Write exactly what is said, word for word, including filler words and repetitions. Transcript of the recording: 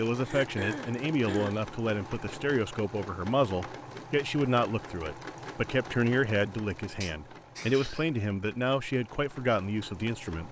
was affectionate and amiable enough to let him put the stereoscope over her muzzle, yet she would not look through it, but kept turning her head to lick his hand, and it was plain to him that now she had quite forgotten the use of the instrument.